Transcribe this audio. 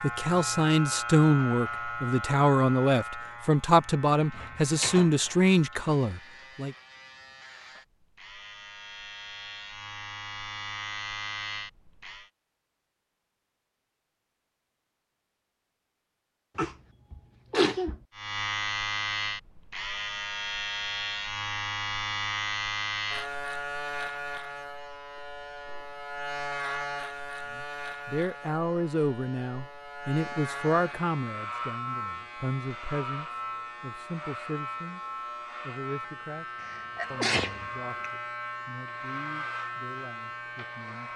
The calcined stonework of the tower on the left, from top to bottom, has assumed a strange color, like... Their hour is over now, and it was for our comrades down below. Tons of peasants, of simple citizens, of aristocrats, all exhausted, and had breathed their last with